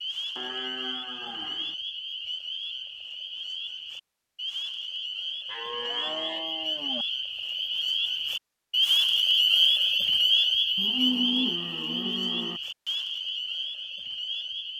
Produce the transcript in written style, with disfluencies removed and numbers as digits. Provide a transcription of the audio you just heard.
(no speech)